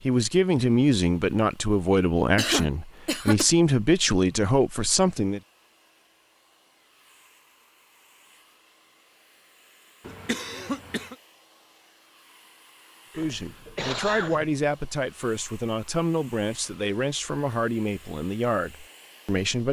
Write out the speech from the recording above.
He was given to musing but not to avoidable action, and he seemed habitually to hope for something that... They tried Whitey's appetite first with an autumnal branch that they wrenched from a hardy maple in the yard. But